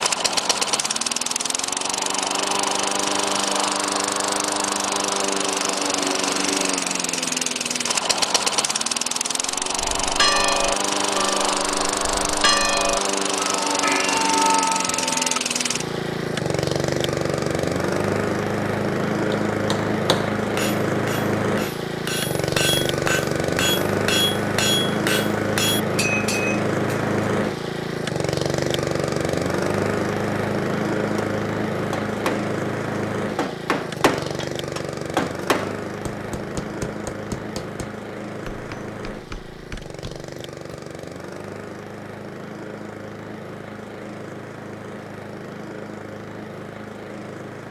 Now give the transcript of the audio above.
(no speech)